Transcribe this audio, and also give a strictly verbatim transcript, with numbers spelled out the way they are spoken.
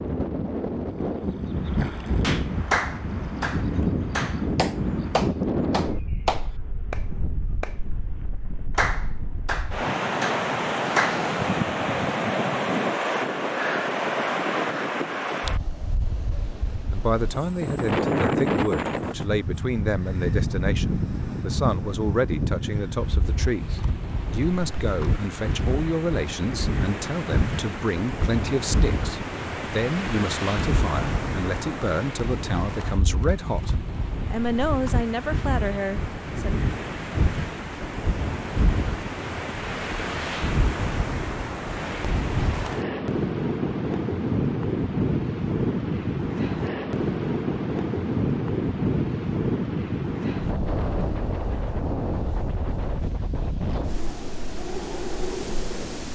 By the time they had entered the thick wood which lay between them and their destination, the sun was already touching the tops of the trees. You must go and fetch all your relations and tell them to bring plenty of sticks. Then you must light a fire and let it burn till the tower becomes red hot. Emma knows I never flatter her, said